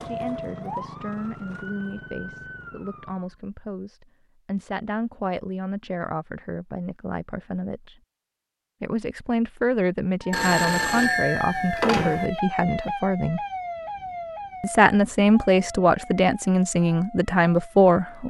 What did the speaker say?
She entered with a stern and gloomy face that looked almost composed, and sat down quietly on the chair offered her by Nikolai Parfenovitch. It was explained further that Mitya had, on the contrary, often told her that he hadn't a farthing. He sat in the same place to watch the dancing and singing the time before,